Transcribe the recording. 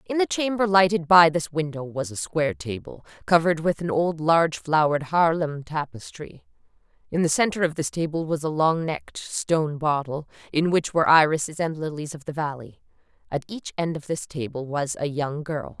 In the chamber lighted by this window was a square table, covered with an old large-flowered Haarlem tapestry. In the center of this table was a long-necked stone bottle, in which were irises and lilies of the valley. At each end of this table was a young girl.